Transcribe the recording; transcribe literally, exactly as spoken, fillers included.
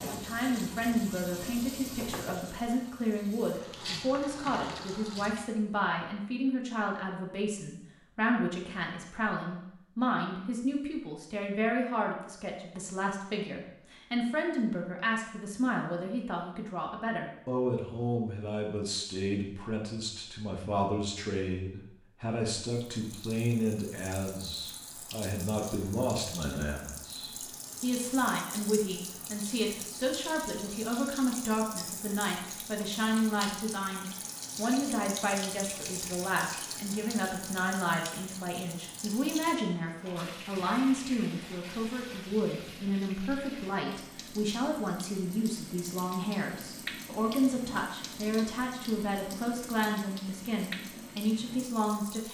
Time Frendenberger painted his picture of the peasant clearing wood before his cottage with his wife sitting by and feeding her child out of a basin, round which a cat is prowling. Mind, his new pupil stared very hard at the sketch of this last figure, and Frendenberger asked with a smile whether he thought he could draw a better. Oh, at home had I but stayed apprenticed to my father's trade, had I stuck to plain and adze, I had not been lost my lands. He is sly and witty, and seeth so sharply that he overcometh darkness of the night by the shining light of his eyes. One who died fighting desperately to the last, and giving up its nine lives inch by inch. If we imagine, therefore, a lion stealing through a covert of wood in an imperfect light, we shall at once see the use of these long hairs. The organs of touch, they are attached to a bed of close glands under the skin, and each of these long stiff